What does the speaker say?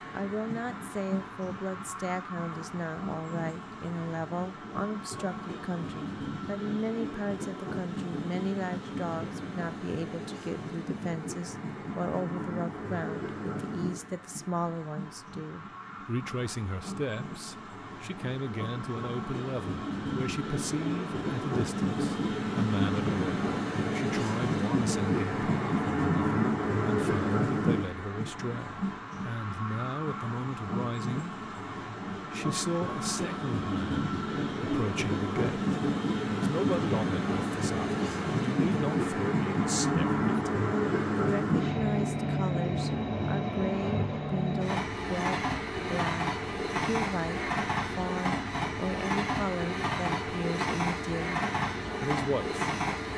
I will not say a full-blood staghound is not alright in a level, unobstructed country, but in many parts of the country, many large dogs would not be able to get through the fences or over the rough ground with the ease that the smaller ones do. Retracing her steps, she came again to an open level, where she perceived at a distance a man at work. She tried once and found that they led her astray. And now, at the moment of rising, she saw a second man approaching the gate. There's nobody on it with this afternoon. You need not throw me staring at him. The recognized colors are grey, brindle, black, pure white, fawn, or any color that appears in the deer. His wife.